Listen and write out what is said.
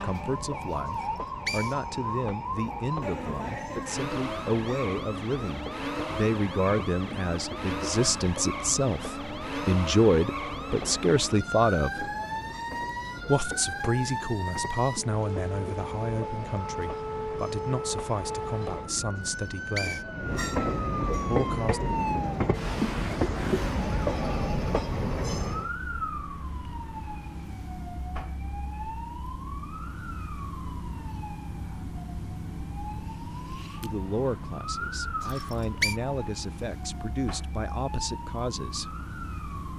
Comforts of life are not to them the end of life, but simply a way of living. They regard them as existence itself, enjoyed but scarcely thought of. Wafts of breezy coolness passed now and then over the high open country, but did not suffice to combat the sun's steady glare. Broadcast. To the lower classes, I find analogous effects produced by opposite causes.